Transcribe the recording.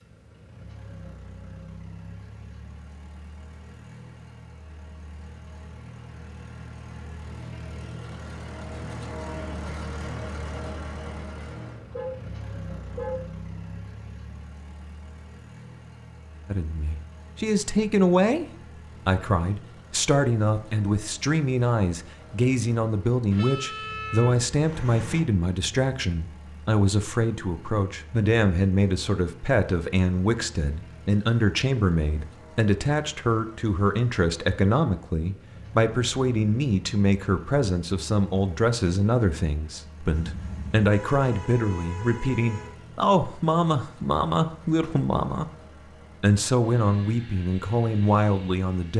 She is taken away? I cried, starting up and with streaming eyes gazing on the building which, though I stamped my feet in my distraction, I was afraid to approach. Madame had made a sort of pet of Anne Wickstead, an under-chambermaid, and attached her to her interest economically by persuading me to make her presents of some old dresses and other things. And I cried bitterly, repeating, "Oh, Mama, Mama, little Mama," and so went on weeping and calling wildly on the dead.